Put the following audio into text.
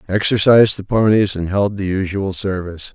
exercised the ponies, and held the usual service.